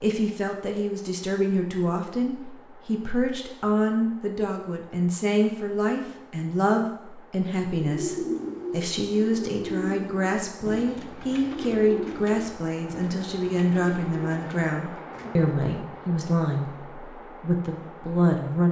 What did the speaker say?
If he felt that he was disturbing her too often, he perched on the dogwood and sang for life and love and happiness. If she used a dried grass blade, he carried grass blades until she began dropping them on the ground. Clearly, he was lying, with the blood running